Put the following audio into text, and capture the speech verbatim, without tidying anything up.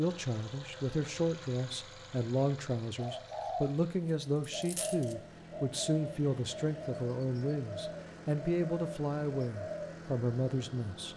Still childish, with her short dress and long trousers, but looking as though she too would soon feel the strength of her own wings and be able to fly away from her mother's nest.